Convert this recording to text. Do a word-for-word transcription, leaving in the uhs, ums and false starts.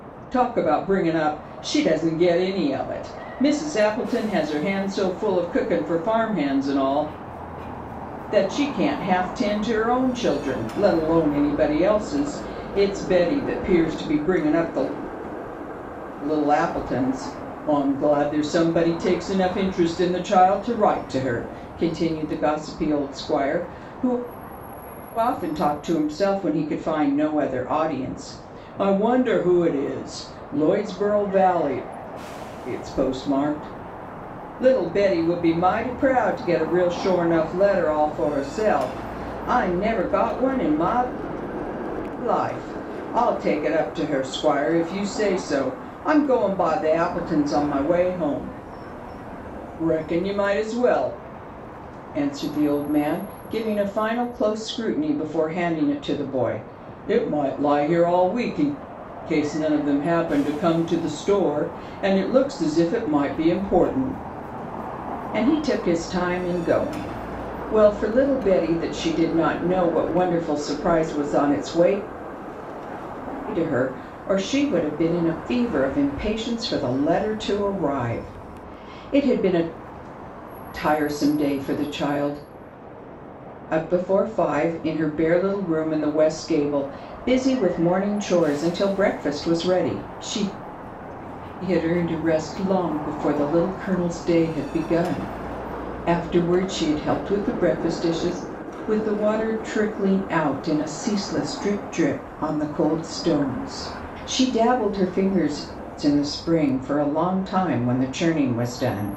Talk about bringing up, she doesn't get any of it. Missus Appleton has her hands so full of cooking for farmhands and all that she can't half tend to her own children, let alone anybody else's. It's Betty that appears to be bringing up the little Appletons. Oh, I'm glad there's somebody takes enough interest in the child to write to her, continued the gossipy old squire, who often talked to himself when he could find no other audience. I wonder who it is. Lloydsboro Valley, it's postmarked. Little Betty would be mighty proud to get a real sure enough letter all for herself. I never got one in my life. I'll take it up to her, squire, if you say so. I'm going by the Appletons on my way home. Reckon you might as well, answered the old man, giving a final close scrutiny before handing it to the boy. It might lie here all week in case none of them happen to come to the store, and it looks as if it might be important. And he took his time in going. Well, for little Betty, that she did not know what wonderful surprise was on its way to her, or she would have been in a fever of impatience for the letter to arrive. It had been a tiresome day for the child. Up before five, in her bare little room in the west gable, busy with morning chores until breakfast was ready. She had earned a rest long before the little colonel's day had begun. Afterward, she had helped with the breakfast dishes, with the water trickling out in a ceaseless drip-drip on the cold stones. She dabbled her fingers in the spring for a long time when the churning was done.